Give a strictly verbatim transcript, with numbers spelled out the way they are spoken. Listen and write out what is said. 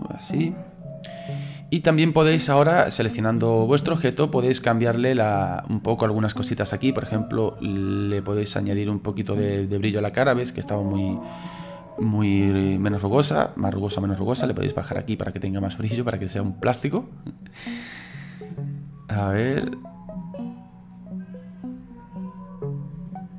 Así. Y también podéis ahora, seleccionando vuestro objeto, podéis cambiarle la, un poco algunas cositas aquí. Por ejemplo, le podéis añadir un poquito de, de brillo a la cara. ¿Ves? Que estaba muy, muy menos rugosa, más rugosa, menos rugosa. Le podéis bajar aquí para que tenga más brillo, para que sea un plástico. A ver...